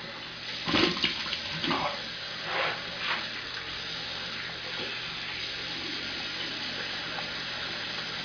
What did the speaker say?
(no speech)